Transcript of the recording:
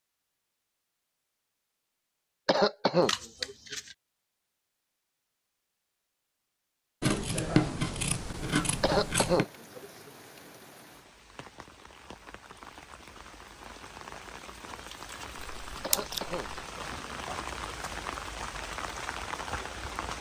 (no speech)